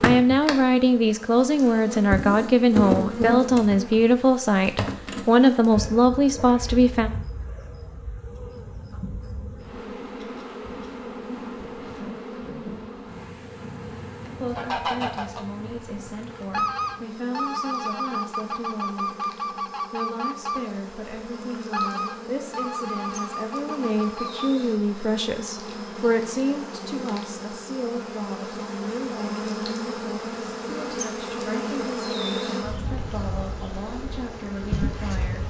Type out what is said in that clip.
I am now writing these closing words in our God-given home, built on this beautiful site, one of the most lovely spots to be found. Closing prayer testimonies is sent forth. We found ourselves at last left alone. No lives spared, but everything gone. This incident has ever remained peculiarly precious, for it seemed to us a seal of God upon the new life of His people, who attached to writing history to months that follow. A long chapter would be required.